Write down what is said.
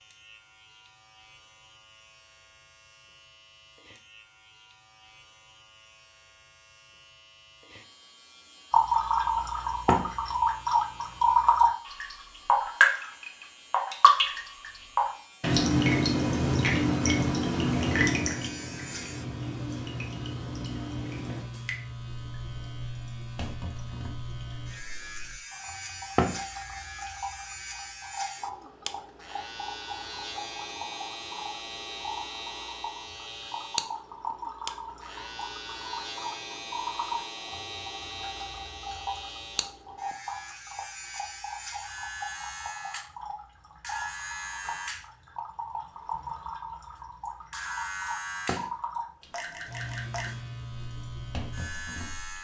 (no speech)